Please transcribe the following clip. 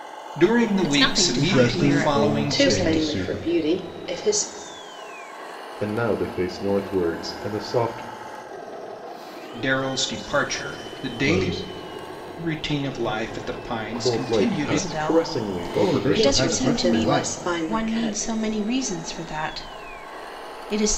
During the weeks immediately following too plainly for beauty, if his... And now they face northwards, and the soft... Darrell's departure, the daily routine of life at the Pines continued caressingly over her. It doesn't seem to me less fine. One needs so many reasons for that. It is